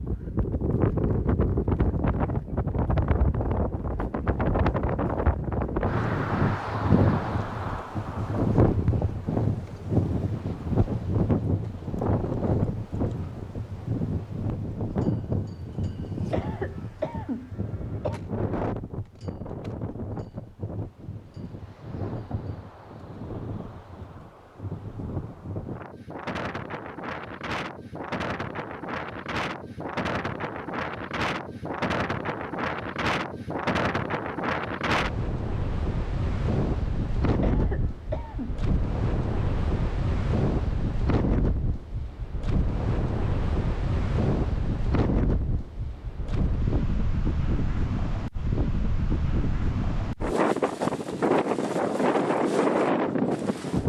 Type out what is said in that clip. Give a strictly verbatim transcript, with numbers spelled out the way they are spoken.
(no speech)